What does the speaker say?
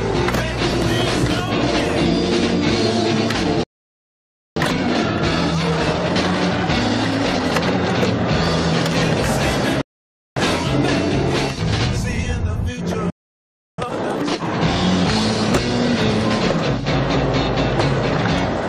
(no speech)